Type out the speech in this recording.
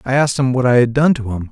I asked him what I had done to him.